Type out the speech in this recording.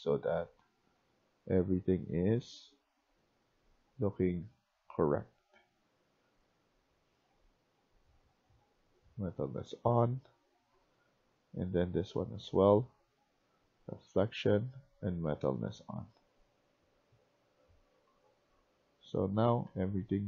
so that everything is looking correct. Metal is on, and then this one as well, reflection and metalness on. So now everything